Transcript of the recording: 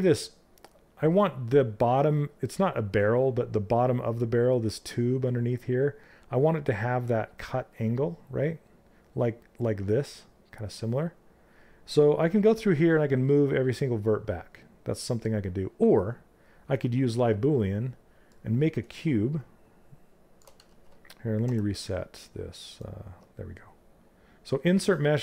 this. I want the bottom, it's not a barrel, but the bottom of the barrel, this tube underneath here, I want it to have that cut angle, right? Like this, kind of similar. So I can go through here and I can move every single vert back. That's something I could do. Or I could use live Boolean and make a cube. Here, let me reset this. There we go. So insert mesh